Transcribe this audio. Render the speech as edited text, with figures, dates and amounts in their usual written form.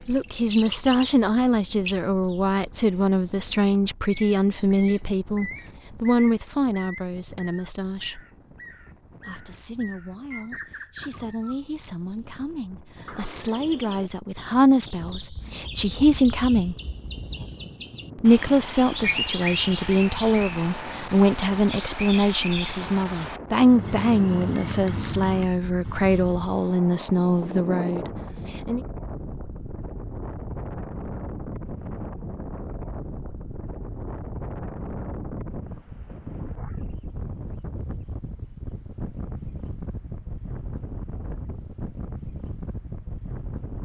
Look, his moustache and eyelashes are all white, said one of the strange, pretty, unfamiliar people. The one with fine eyebrows and a moustache. After sitting a while, she suddenly hears someone coming. A sleigh drives up with harness bells. She hears him coming. Nicholas felt the situation to be intolerable and went to have an explanation with his mother. Bang, bang went the first sleigh over a cradle hole in the snow of the road. And